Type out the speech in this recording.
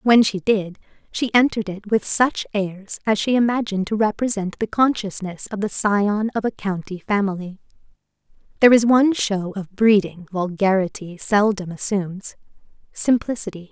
When she did, she entered it with such airs as she imagined to represent the consciousness of the scion of a county family. There is one show of breeding vulgarity seldom assumes: simplicity.